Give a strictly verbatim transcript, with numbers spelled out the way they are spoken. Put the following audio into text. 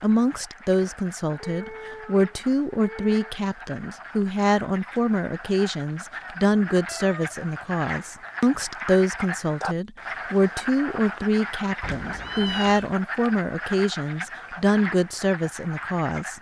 Amongst those consulted were two or three captains who had on former occasions done good service in the cause. Amongst those consulted were two or three captains who had on former occasions done good service in the cause.